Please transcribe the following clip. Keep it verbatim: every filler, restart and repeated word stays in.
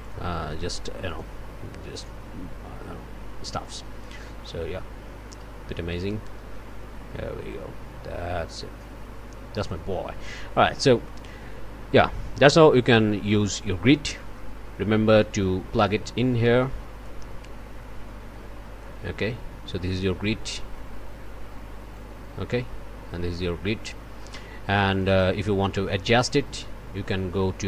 uh, just you know just I don't know, stuffs. So yeah, bit amazing. There we go. That's it. That's my boy. Alright, so yeah, that's how you can use your grid. Remember to plug it in here. Okay, so this is your grid. Okay, and this is your grid, and uh, if you want to adjust it, you can go to